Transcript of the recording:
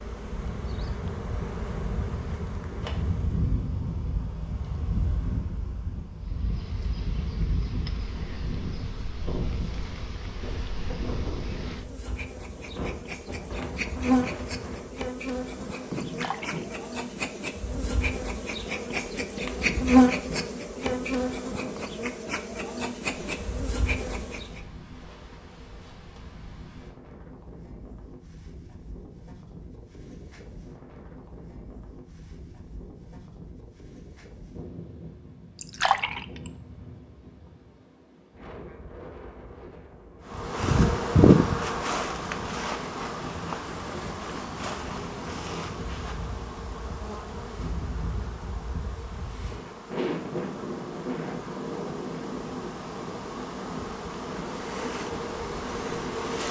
(no speech)